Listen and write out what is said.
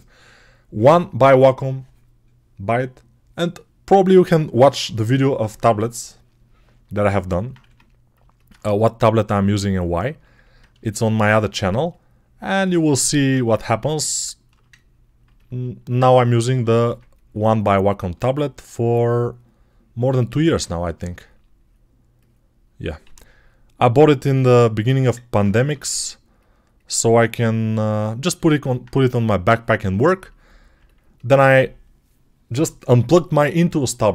one by Wacom, buy it, and probably you can watch the video of tablets that I have done, what tablet I'm using and why. It's on my other channel, and you will see what happens. Now I'm using the one by Wacom tablet for more than 2 years now, I think. Yeah, I bought it in the beginning of pandemics, so I can just put it on my backpack and work. Then I just unplugged my Intuos tablet